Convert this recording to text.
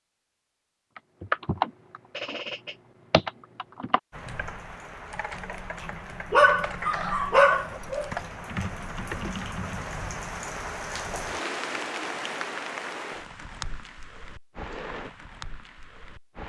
(no speech)